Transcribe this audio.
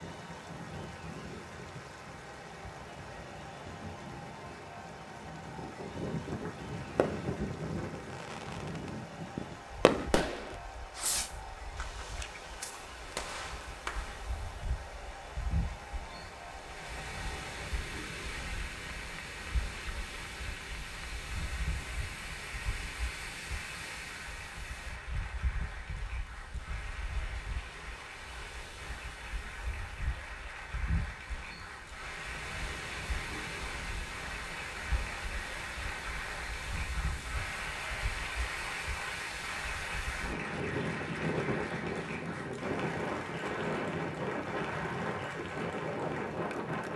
(no speech)